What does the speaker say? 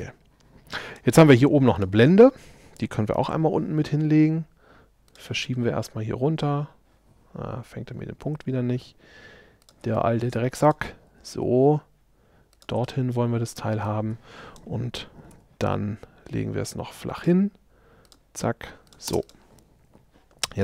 Jetzt haben wir hier oben noch eine Blende. Die können wir auch einmal unten mit hinlegen. Verschieben wir erstmal hier runter. Fängt er mit dem Punkt wieder nicht. Der alte Drecksack. So. Dorthin wollen wir das Teil haben. Und dann legen wir es noch flach hin. Zack. So.